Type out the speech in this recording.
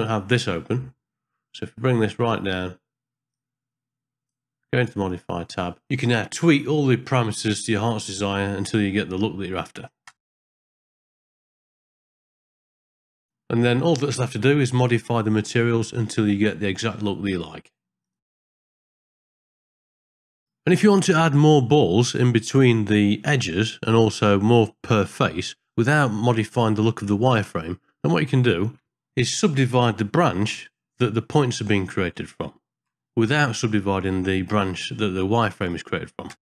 have this open. So if we bring this right down, go into the Modify tab, you can now tweak all the parameters to your heart's desire until you get the look that you're after. And then all that's left to do is modify the materials until you get the exact look that you like. And if you want to add more balls in between the edges and also more per face without modifying the look of the wireframe, then what you can do is subdivide the branch that the points are being created from without subdividing the branch that the wireframe is created from.